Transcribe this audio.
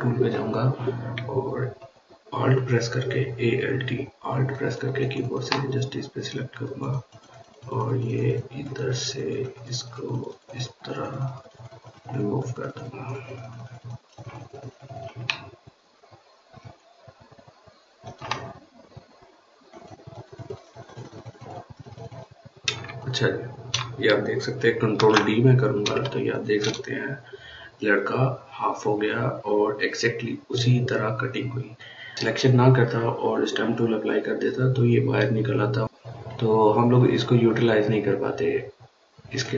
पे जाऊंगा और Alt प्रेस करके Alt प्रेस करके कीबोर्ड से जस्टिस पे सिलेक्ट करूंगा और ये इधर से इसको इस तरह रिमूव कर दूंगा। अच्छा, ये आप देख सकते हैं कंट्रोल D में करूंगा तो ये आप देख सकते हैं लड़का हाफ हो गया और एग्जैक्टली उसी तरह कटिंग हुई। सिलेक्शन ना करता और स्टैम्प टूल अप्लाई कर देता तो ये बाहर निकल आता, तो हम लोग इसको यूटिलाइज नहीं कर पाते। इसके